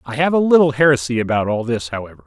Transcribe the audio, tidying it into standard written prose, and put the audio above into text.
I have a little heresy about all this, however.